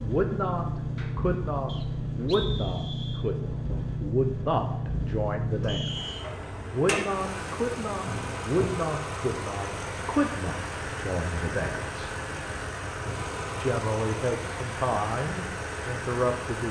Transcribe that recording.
Would not, could not, would not, couldn't, would not join the dance. Would not, could not, would not, could not join the dance. Generally takes some time. Interrupted